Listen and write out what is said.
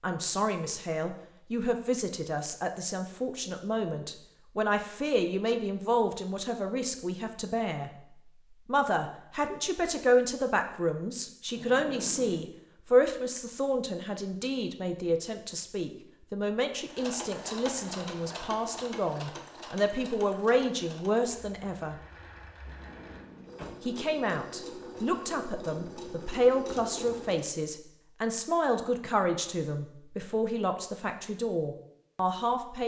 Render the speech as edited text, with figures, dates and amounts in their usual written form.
"I'm sorry, Miss Hale, you have visited us at this unfortunate moment, when I fear you may be involved in whatever risk we have to bear. Mother, hadn't you better go into the back rooms?" She could only see, for if Mr. Thornton had indeed made the attempt to speak, the momentary instinct to listen to him was past and gone, and their people were raging worse than ever. He came out, looked up at them, the pale cluster of faces, and smiled good courage to them, before he locked the factory door. Our half-paid